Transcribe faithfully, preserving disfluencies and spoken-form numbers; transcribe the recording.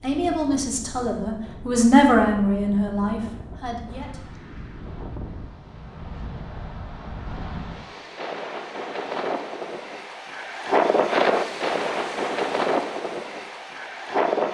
Amiable Missus Tulliver, who was never angry in her life, had yet...